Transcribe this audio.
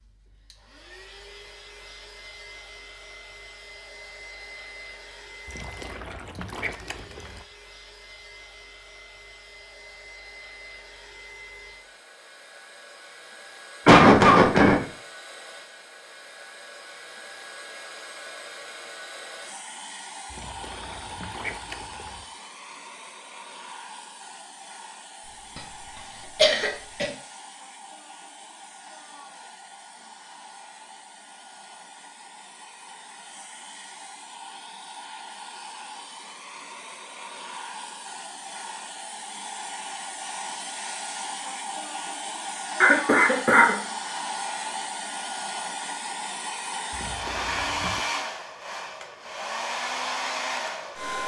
(no speech)